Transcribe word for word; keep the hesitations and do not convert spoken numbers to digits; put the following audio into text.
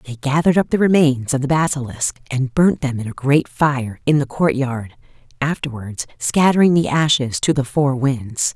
They gathered up the remains of the basilisk and burnt them in a great fire in the courtyard, afterwards scattering the ashes to the four winds.